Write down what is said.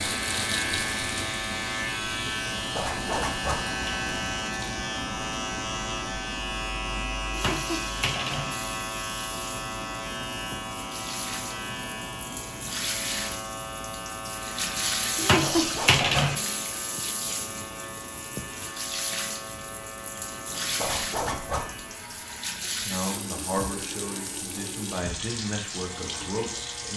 Now the harbor shows positioned by a thin meshwork of ropes